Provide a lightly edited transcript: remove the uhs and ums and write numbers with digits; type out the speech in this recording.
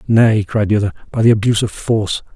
"Nay," cried the other, "by the abuse of force.